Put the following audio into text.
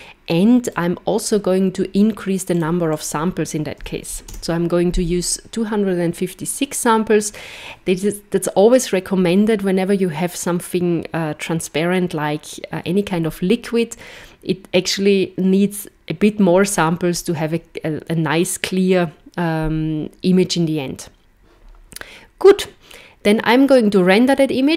And I'm also going to increase the number of samples in that case. So I'm going to use 256 samples. That's always recommended whenever you have something transparent like any kind of liquid. It actually needs a bit more samples to have a nice clear image in the end. Good. Then I'm going to render that image.